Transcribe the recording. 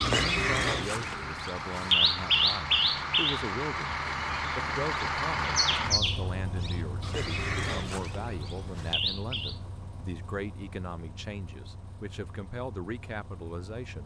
It was a wilderness, but the growth of commerce caused the land in New York City to become more valuable than that in London. These great economic changes, which have compelled the recapitalization